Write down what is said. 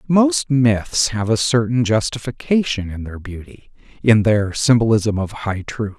Most myths have a certain justification in their beauty, in their symbolism of high truth.